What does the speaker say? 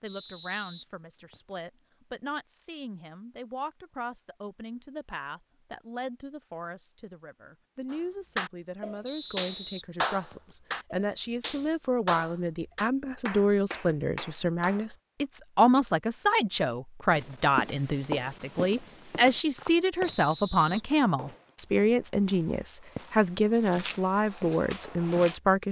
They looked around for Mr. Split, but not seeing him they walked across the opening to the path that led through the forest to the river. The news is simply that her mother is going to take her to Brussels, and that she is to live for a while amid the ambassadorial splendors with Sir Magnus. "It's almost like a sideshow," cried Dot enthusiastically, as she seated herself upon a camel. Experience and genius has given us live lords in Lord Sparkins